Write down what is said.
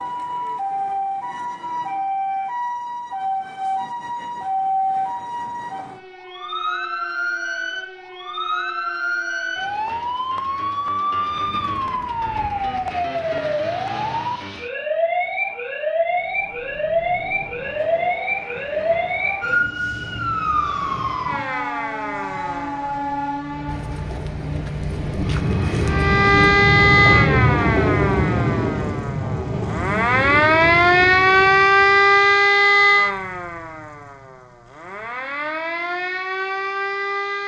(no speech)